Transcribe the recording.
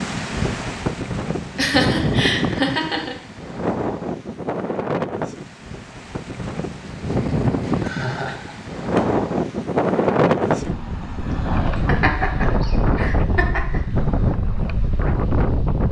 (no speech)